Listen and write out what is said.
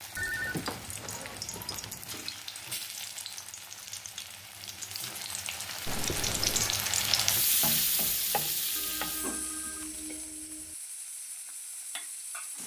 (no speech)